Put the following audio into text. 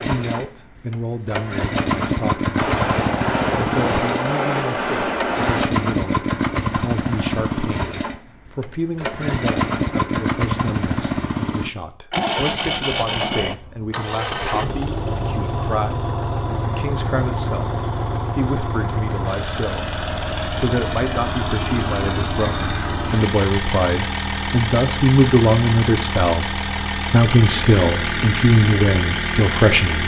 melt and roll down and stop. Be sharp pain. For feeling pain after the first numbness of the shot. Once it gets to the body safe, and we can laugh at Posse, the hue and cry, and for King's Crown itself, he whispered to me to lie still, so that it might not be perceived my leg was broken. And the boy replied, and thus we moved along another spell, now being still and feeling the wind still freshening.